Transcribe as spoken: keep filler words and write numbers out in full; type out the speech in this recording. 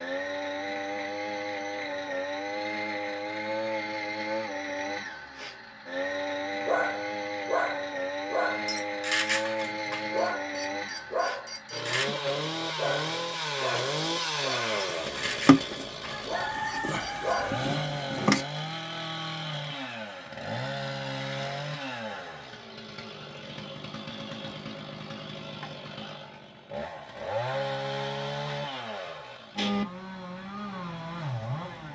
(no speech)